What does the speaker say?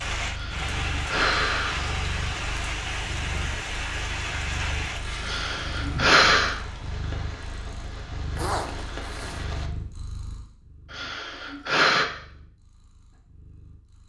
(no speech)